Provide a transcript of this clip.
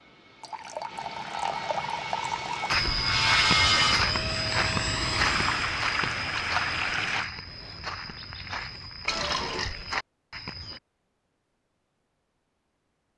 (no speech)